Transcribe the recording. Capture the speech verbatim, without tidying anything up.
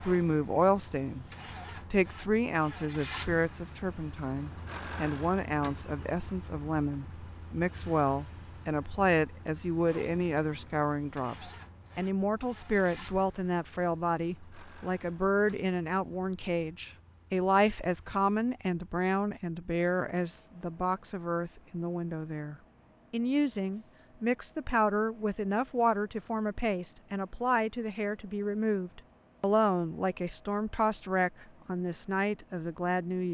to remove oil stains. Take three ounces of spirits of turpentine and one ounce of essence of lemon. Mix well, and apply it as you would any other scouring drops. An immortal spirit dwelt in that frail body, like a bird in an outworn cage. A life as common and brown and bare as the box of earth in the window there. In using, mix the powder with enough water to form a paste, and apply to the hair to be removed. Alone, like a storm-tossed wreck on this night of the glad New Year.